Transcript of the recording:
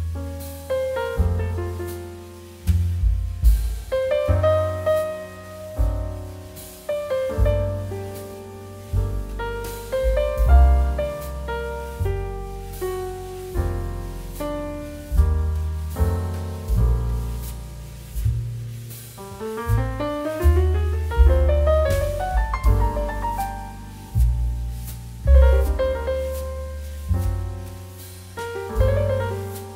(no speech)